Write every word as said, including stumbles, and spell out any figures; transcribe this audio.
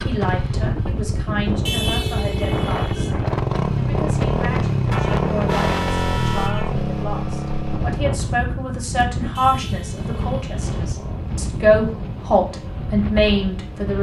He liked her, he was kind to her for her dead father's sake, and because he imagined that she bore a likeness to the child he had lost. But he had spoken with a certain harshness of the Colchesters. Go halt and maimed for the